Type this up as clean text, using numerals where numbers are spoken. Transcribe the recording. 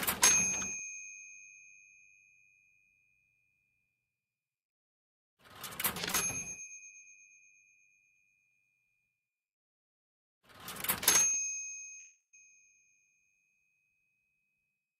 (no speech)